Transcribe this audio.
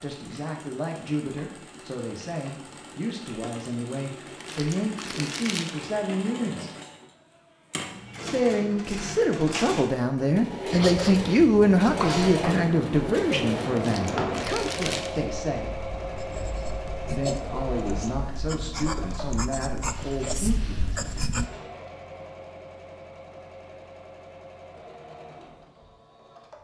just exactly like Jupiter, so they say, used to was anyway, the nymphs conceived for 7 years. They're in considerable trouble down there, and they think you and Huck will be a kind of diversion for them. Comfort, they say. Then Polly was not so stupid and so mad at the whole thinking.